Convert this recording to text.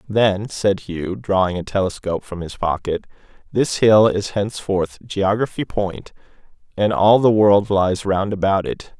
"Then," said Hugh, drawing a telescope from his pocket, "this hill is henceforth Geography Point, and all the world lies round about it.